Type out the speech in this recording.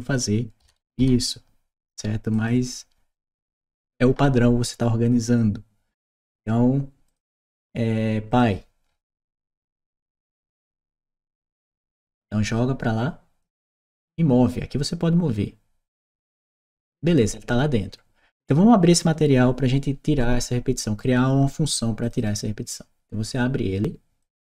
fazer isso, certo? Mas é o padrão, você está organizando. Então, pai. Então joga para lá e move. Aqui você pode mover. Beleza, ele está lá dentro. Então vamos abrir esse material para a gente tirar essa repetição, criar uma função para tirar essa repetição. Então você abre ele